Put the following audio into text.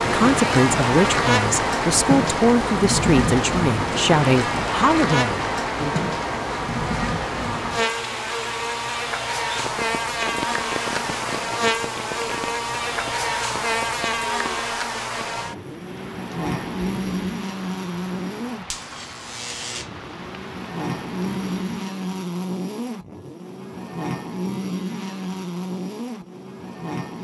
Consequence of rich boys, the school tore through the streets and train, shouting, "Holiday!"